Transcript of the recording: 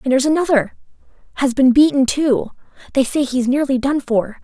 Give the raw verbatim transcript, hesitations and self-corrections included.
And there's another. Has been beaten too. They say he's nearly done for.